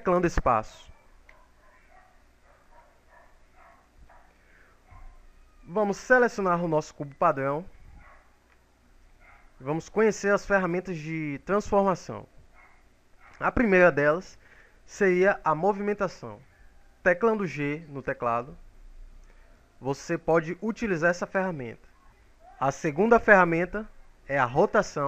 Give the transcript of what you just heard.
teclando esse passo. Vamos selecionar o nosso cubo padrão. Vamos conhecer as ferramentas de transformação. A primeira delas seria a movimentação. Teclando G no teclado, você pode utilizar essa ferramenta. A segunda ferramenta é a rotação.